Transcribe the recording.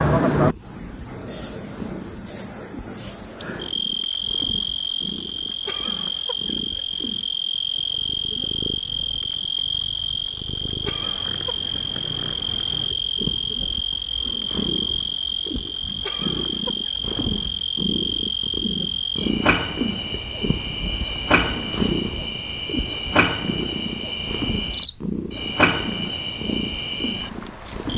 (no speech)